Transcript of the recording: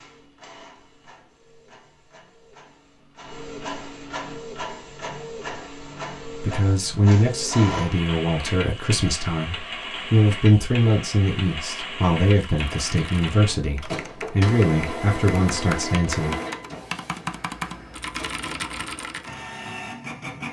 Because when you next see Eddie or Walter at Christmas time, you will have been 3 months in the East, while they have been at the State University, and really, after one starts dancing,